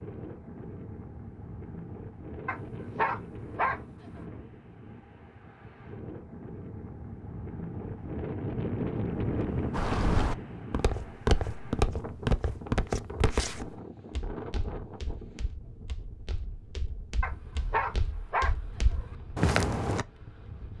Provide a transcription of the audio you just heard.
(no speech)